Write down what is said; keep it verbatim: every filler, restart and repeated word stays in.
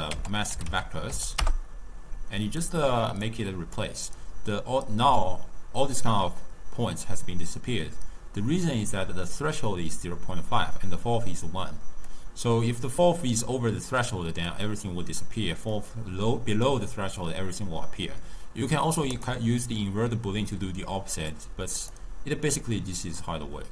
uh, mask vectors, and you just uh, make it a replace. The all, now all these kind of points has been disappeared. The reason is that the threshold is zero point five and the fourth is one. So if the fourth is over the threshold, then everything will disappear. Fourth below, below the threshold, everything will appear. You can also use the inverted Boolean to do the opposite, but it basically this is how it works.